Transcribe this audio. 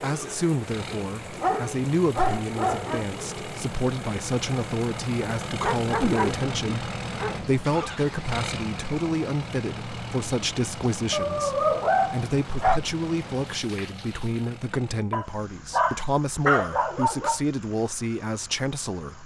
As soon, therefore, as a new opinion was advanced, supported by such an authority as to call up their attention, they felt their capacity totally unfitted for such disquisitions, and they perpetually fluctuated between the contending parties. Thomas More, who succeeded Wolsey as Chancellor,